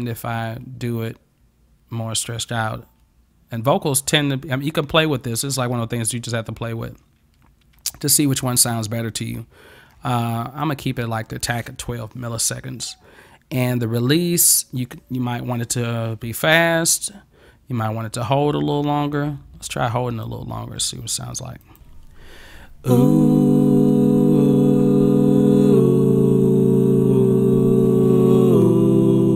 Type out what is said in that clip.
if I do it more stretched out. And vocals tend to, I mean, you can play with this. It's like one of the things you just have to play with to see which one sounds better to you. I'm gonna keep it like the attack at 12 milliseconds. And the release, you might want it to be fast. You might want it to hold a little longer. Let's try holding a little longer, see what it sounds like. Ooh.